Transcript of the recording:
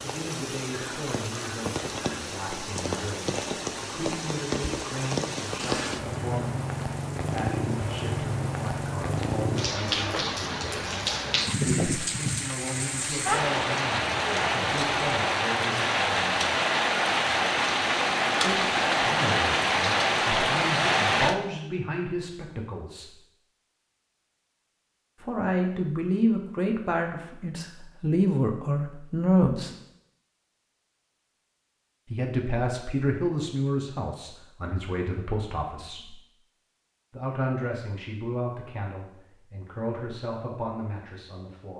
Behind his spectacles. For I to believe a great part of its liver or nerves. He had to pass Peter Hildesmuller's house on his way to the post office. Without undressing, she blew out the candle and curled herself upon the mattress on the floor.